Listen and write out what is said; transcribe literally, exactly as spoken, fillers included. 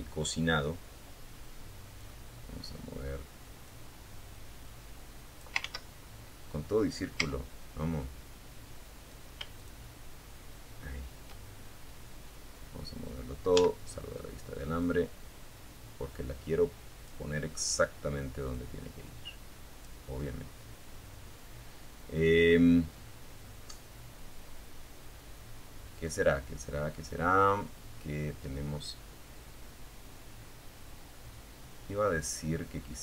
cocinado. Vamos a mover con todo y círculo. Vamos. Ahí. Vamos a moverlo todo. Salvo la vista de alambre. Porque la quiero poner exactamente donde tiene que ir. Obviamente. Eh, ¿Qué será? ¿Qué será? ¿Qué será? Que tenemos... Iba a decir que quizás